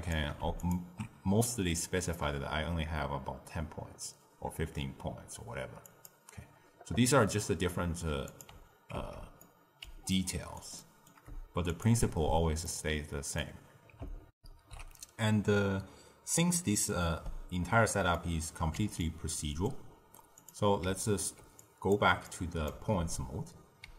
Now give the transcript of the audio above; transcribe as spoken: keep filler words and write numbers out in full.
can mostly specify that I only have about ten points or fifteen points or whatever. Okay, so these are just the different uh, uh, details, but the principle always stays the same. And uh, since this uh, entire setup is completely procedural, so let's just go back to the points mode.